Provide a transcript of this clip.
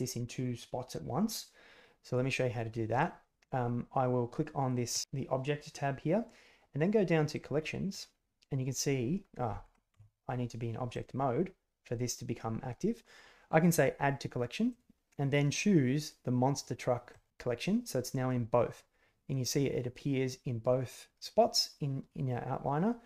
this in 2 spots at once. So let me show you how to do that. I will click on the object tab here and then go down to collections, and you can see I need to be in object mode for this to become active. I can say add to collection and then choose the monster truck collection. So it's now in both, and you see it appears in both spots in our outliner.